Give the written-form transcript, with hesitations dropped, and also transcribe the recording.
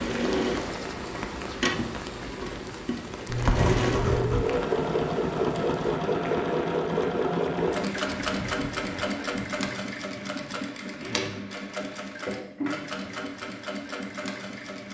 (no speech)